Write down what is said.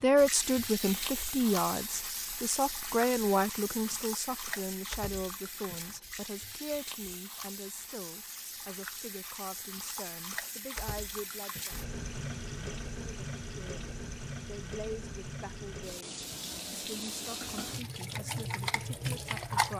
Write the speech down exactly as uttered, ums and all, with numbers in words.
There it stood within fifty yards, the soft grey and white looking still softer in the shadow of the thorns, but as clear to me and as still as a figure carved in stone. The big eyes were bloodshot. They blazed with baffled rage. Till he stopped completely to slip in a particular tuft of grass.